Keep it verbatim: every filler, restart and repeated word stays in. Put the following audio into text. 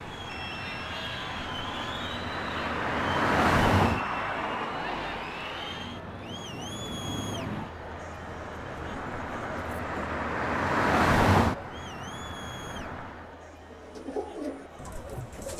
(no speech)